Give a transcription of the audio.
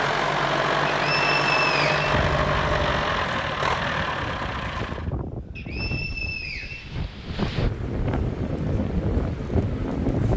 (no speech)